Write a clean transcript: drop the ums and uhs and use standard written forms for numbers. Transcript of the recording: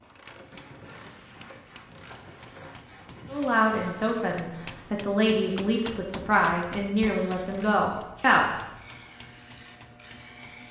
So loud and so sudden that the ladies leaped with surprise and nearly let them go. Now,